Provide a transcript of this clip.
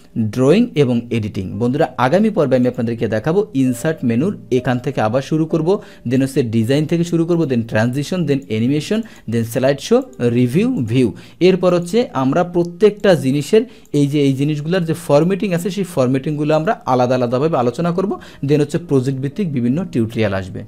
Drawing এবং editing. বন্ধুরা আগামী পর্বে আমি আপনাদেরকে দেখাবো ইনসার্ট মেনুর এখান থেকে আবার শুরু করব, দেন হচ্ছে ডিজাইন থেকে শুরু করব, দেন ট্রানজিশন, দেন অ্যানিমেশন, দেন স্লাইড শো, রিভিউ, ভিউ। এরপর হচ্ছে আমরা প্রত্যেকটা জিনিসের এই জিনিসগুলোর যে ফরম্যাটিং আছে সেই ফরম্যাটিংগুলো আমরা আলাদা আলাদাভাবে আলোচনা করব, দেন হচ্ছে প্রজেক্ট ভিত্তিক বিভিন্ন টিউটোরিয়াল আসবে।